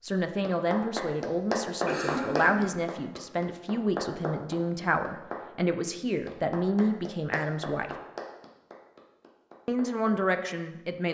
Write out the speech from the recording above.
Sir Nathaniel then persuaded old Mr. Sultan to allow his nephew to spend a few weeks with him at Doom Tower, and it was here that Mimi became Adam's wife. In one direction, it may